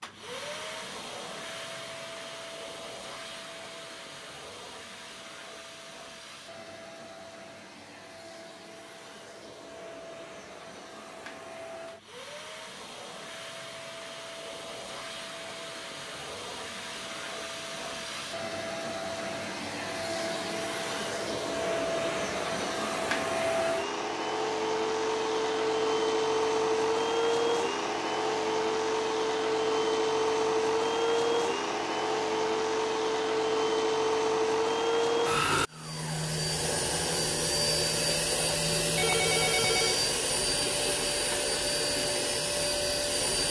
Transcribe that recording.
(no speech)